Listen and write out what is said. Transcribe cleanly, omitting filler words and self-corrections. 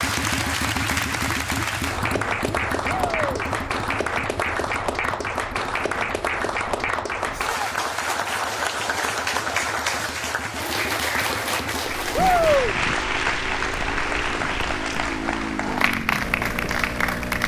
(no speech)